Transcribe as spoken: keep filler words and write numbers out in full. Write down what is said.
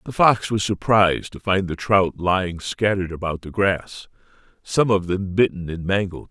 The fox was surprised to find the trout lying scattered about the grass, some of them bitten and mangled.